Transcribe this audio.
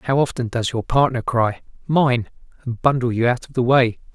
How often does your partner cry, "Mine," and bundle you out of the way?